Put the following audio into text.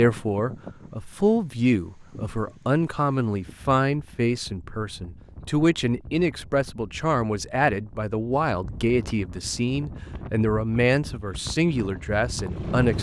Therefore, a full view of her uncommonly fine face and person, to which an inexpressible charm was added by the wild gaiety of the scene and the romance of her singular dress and unexpected